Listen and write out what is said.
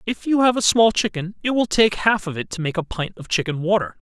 If you have a small chicken, it will take half of it to make a pint of chicken water.